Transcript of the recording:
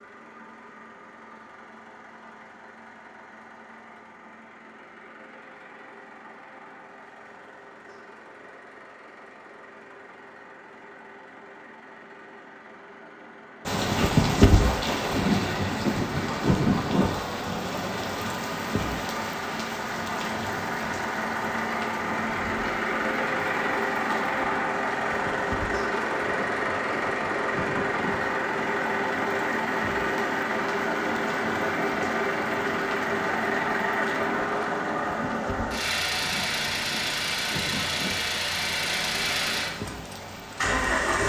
(no speech)